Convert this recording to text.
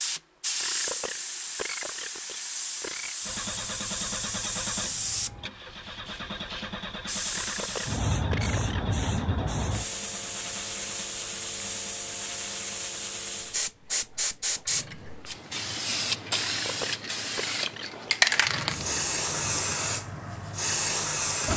(no speech)